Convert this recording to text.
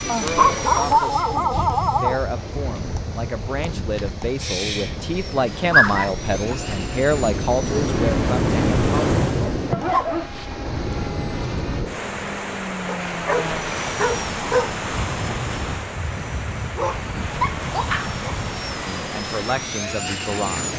Bare of form, like a branchlet of basil, with teeth like chamomile petals and hair like halters wherefrom to hang harmony. And for lections of the Quran.